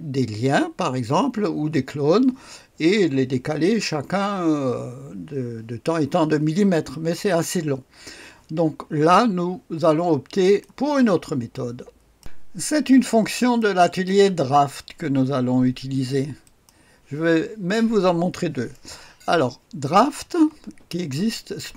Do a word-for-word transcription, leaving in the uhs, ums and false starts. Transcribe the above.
des liens, par exemple, ou des clones, et les décaler chacun de, de temps étant de millimètres, mais c'est assez long. Donc là, nous allons opter pour une autre méthode. C'est une fonction de l'atelier Draft que nous allons utiliser. Je vais même vous en montrer deux. Alors, Draft, qui existe